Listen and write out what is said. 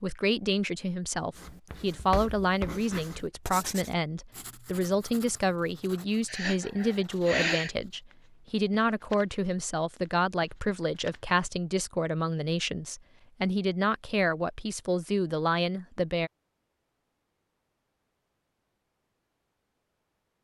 with great danger to himself. He had followed a line of reasoning to its proximate end. The resulting discovery he would use to his individual advantage. He did not accord to himself the godlike privilege of casting discord among the nations, and he did not care what peaceful zoo the lion, the bear,